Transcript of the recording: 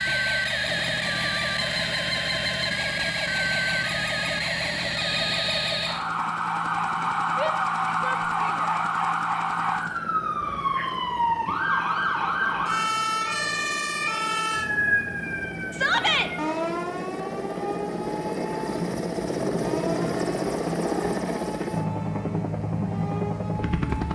(no speech)